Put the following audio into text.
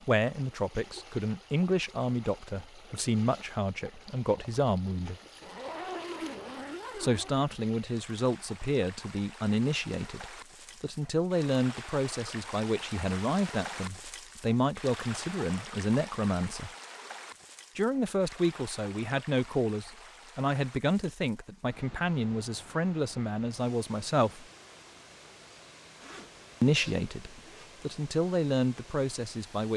Where in the tropics could an English army doctor have seen much hardship and got his arm wounded? So startling would his results appear to the uninitiated, that until they learned the processes by which he had arrived at them, they might well consider him as a necromancer. During the first week or so we had no callers, and I had begun to think that my companion was as friendless a man as I was myself. Initiated, that until they learned the processes by which